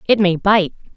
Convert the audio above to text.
It may bite.